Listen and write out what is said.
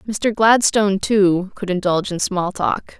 Mr. Gladstone, too, could indulge in small talk.